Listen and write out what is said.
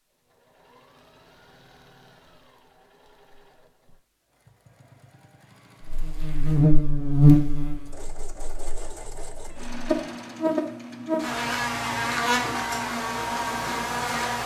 (no speech)